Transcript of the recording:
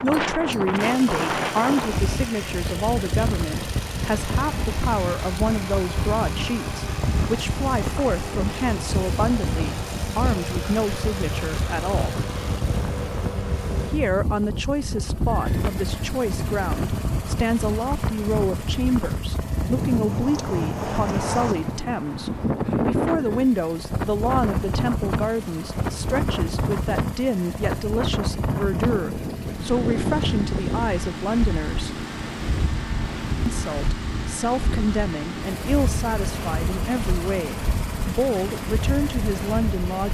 No Treasury mandate, armed with the signatures of all the government, has half the power of one of those broad sheets, which fly forth from hence so abundantly, armed with no signature at all. Here, on the choicest spot of this choice ground, stands a lofty row of chambers, looking obliquely upon the sullied Thames. Before the windows, the lawn of the Temple Gardens stretches with that dim yet delicious verdure, so refreshing to the eyes of Londoners. Insult, self-condemning, and ill-satisfied in every way, Bold returned to his London lodgings.